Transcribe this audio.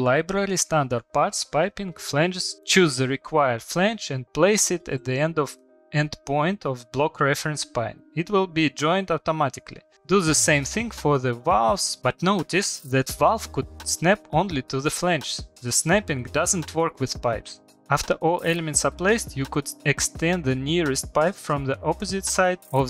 library, standard parts, piping, flanges. Choose the required flange and place it at the end point of block reference pin. It will be joined automatically. Do the same thing for the valves, but notice that valve could snap only to the flanges. The snapping doesn't work with pipes. After all elements are placed, you could extend the nearest pipe from the opposite side of